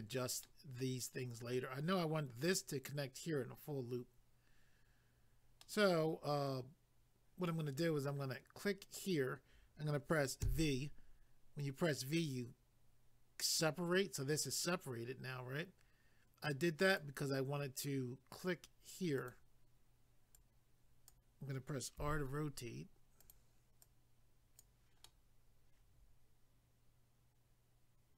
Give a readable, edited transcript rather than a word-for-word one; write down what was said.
adjust these things later. I know I want this to connect here in a full loop. So what I'm going to do is I'm going to click here. I'm going to press V. When you press V, you separate. So this is separated now, right? I did that because I wanted to click here. I'm going to press R to rotate.